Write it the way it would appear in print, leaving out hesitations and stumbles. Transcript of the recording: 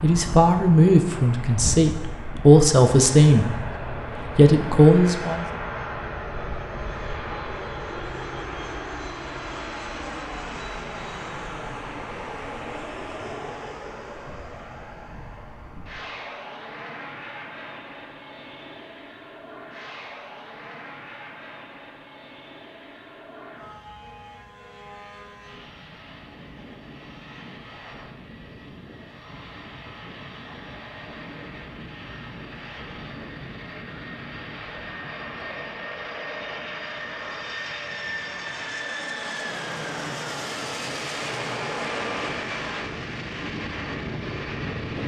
It is far removed from conceit or self-esteem, yet it causes one